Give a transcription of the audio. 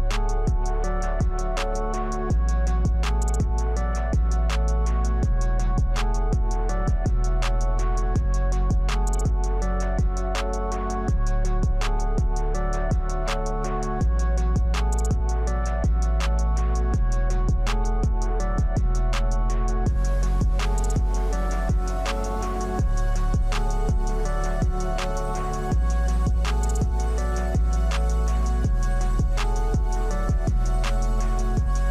(no speech)